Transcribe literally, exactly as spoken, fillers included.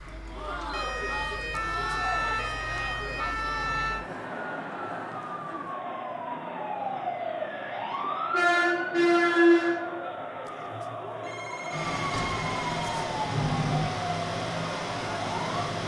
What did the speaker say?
(no speech)